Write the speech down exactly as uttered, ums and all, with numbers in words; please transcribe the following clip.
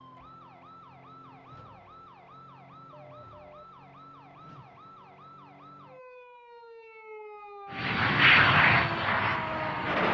(no speech)